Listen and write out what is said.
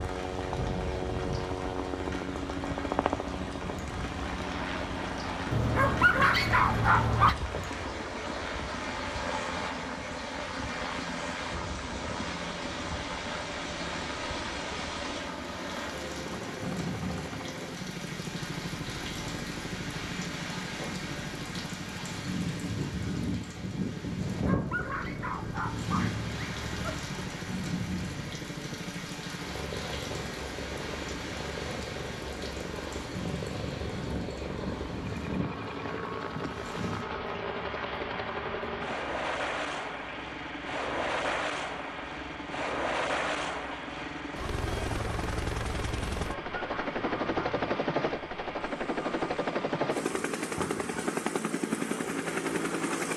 (no speech)